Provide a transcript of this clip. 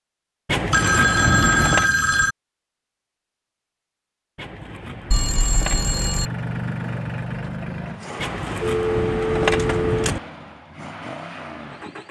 (no speech)